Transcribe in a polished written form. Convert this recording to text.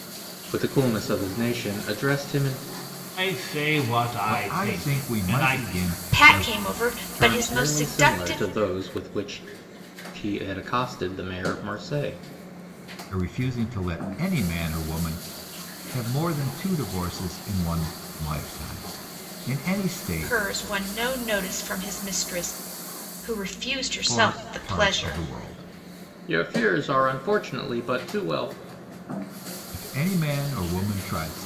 with the coolness of his nation, addressed him in... I say what I think we might begin. Pat came over, but his most seductive... to those with which he had accosted the mayor of Marseille. Refusing to let any man or woman have more than 2 divorces in one lifetime. In any state... Hers won no notice from his mistress, who refused herself the pleasure. Of the world. Your fears are unfortunately but too well. If any man or woman tries